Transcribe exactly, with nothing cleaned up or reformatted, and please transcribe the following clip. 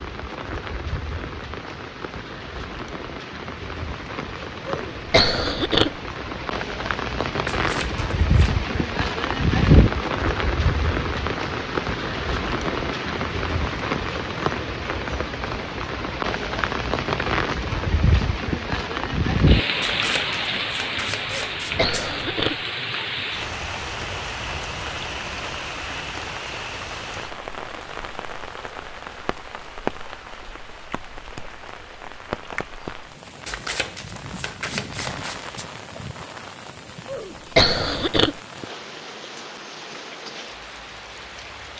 (no speech)